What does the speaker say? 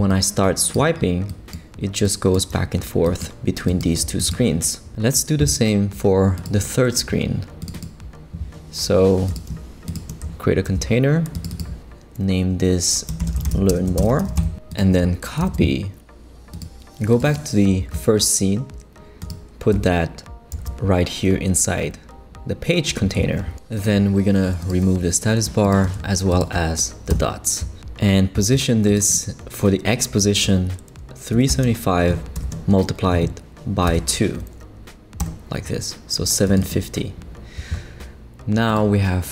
When I start swiping, it just goes back and forth between these two screens. Let's do the same for the third screen. So create a container, name this Learn More, and then copy. Go back to the first scene, put that right here inside the page container. Then we're gonna remove the status bar as well as the dots and position this for the X position 375 multiplied by 2, like this, so 750. Now we have